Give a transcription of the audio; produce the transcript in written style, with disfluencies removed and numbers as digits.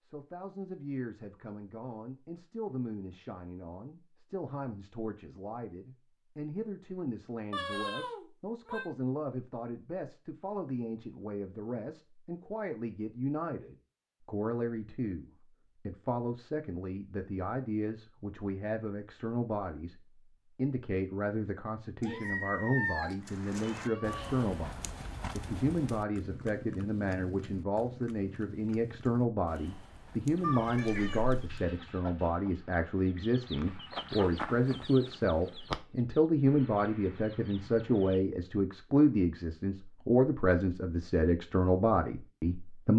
So thousands of years have come and gone, and still the moon is shining on, still Hyman's torch is lighted. And hitherto in this land of the West, most couples in love have thought it best to follow the ancient way of the rest and quietly get united. Corollary 2. It follows, secondly, that the ideas which we have of external bodies indicate rather the constitution of our own body than the nature of external bodies. If the human body is affected in a manner which involves the nature of any external body, the human mind will regard the said external body as actually existing, or as present to itself, until the human body be affected in such a way as to exclude the existence or the presence of the said external body.